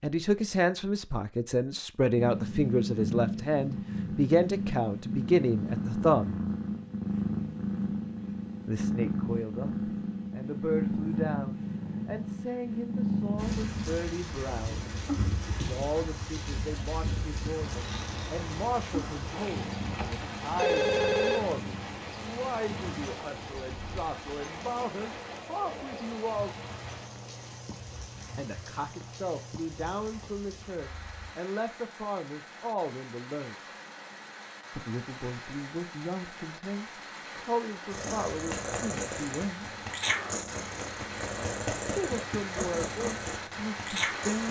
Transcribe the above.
and he took his hands from his pockets and, spreading out the fingers of his left hand, began to count, beginning at the thumb. The snake coiled up, and the bird flew down, and sang him the song of Birdie Brown. And all the sleepers they marched before him, and marshaled him told, with eyes enormous, "Why do you hustle and jostle and bother? Off with you all!" And the cock itself flew down from the church, and left the farmers all in the lurch. But Little Boy Blue was not content, calling for followers each he went. "Give us some more of this, lest we faint."